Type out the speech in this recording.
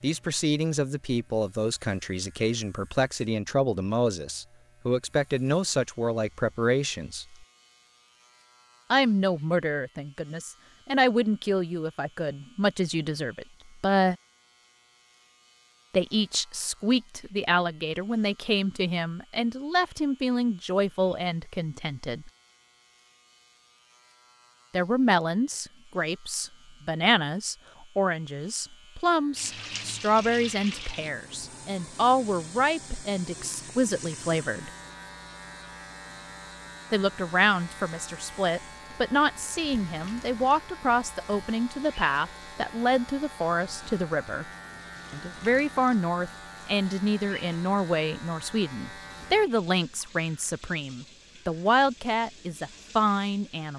These proceedings of the people of those countries occasioned perplexity and trouble to Moses, who expected no such warlike preparations. "I'm no murderer, thank goodness, and I wouldn't kill you if I could, much as you deserve it. But..." They each squeaked the alligator when they came to him and left him feeling joyful and contented. There were melons, grapes, bananas, oranges, plums, strawberries, and pears, and all were ripe and exquisitely flavored. They looked around for Mr. Split, but not seeing him, they walked across the opening to the path that led through the forest to the river, and very far north, and neither in Norway nor Sweden. There the lynx reigns supreme. The wildcat is a fine animal.